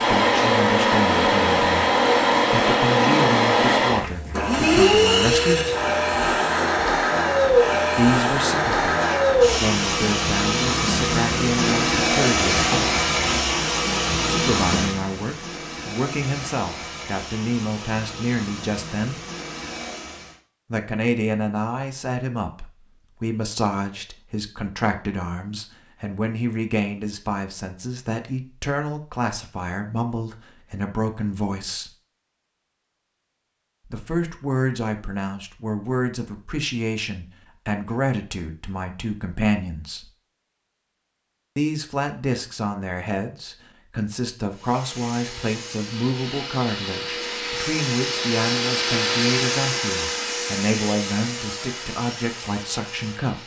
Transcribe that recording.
connection and understanding every day. But technology won't fix water, it can rescue these were simple fish, one third family is Satrakian and a third European. Supervising our work, working himself, Captain Nemo passed near me just then. The Canadian and I sat him up. We massaged his contracted arms, and when he regained his 5 senses, that eternal classifier mumbled in a broken voice. The first words I pronounced were words of appreciation and gratitude to my 2 companions. These flat discs on their heads consist of crosswise plates of movable cartilage, between which the animals can create a vacuum, enabling them to stick to objects like suction cups.